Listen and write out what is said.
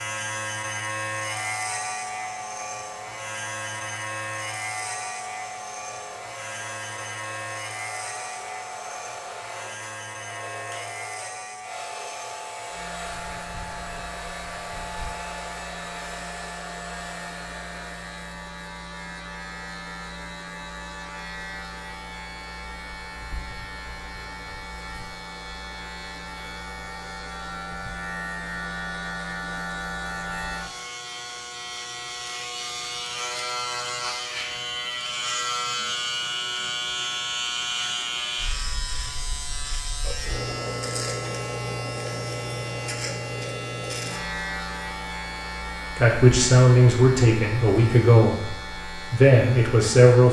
At which soundings were taken a week ago. Then it was several